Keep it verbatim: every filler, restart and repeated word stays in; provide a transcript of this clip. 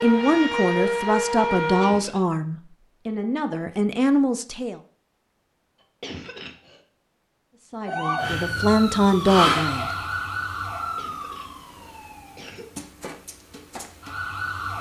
In one corner thrust up a doll's arm, in another an animal's tail. The sidewalk where the Flanton dog lay.